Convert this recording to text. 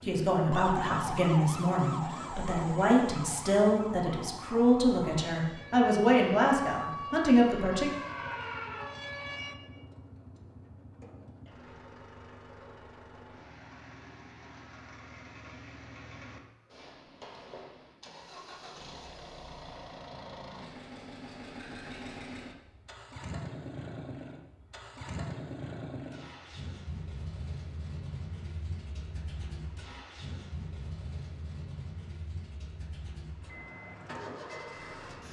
She is going about the house again this morning, but then white and still that it is cruel to look at her. I was away in Glasgow, hunting up the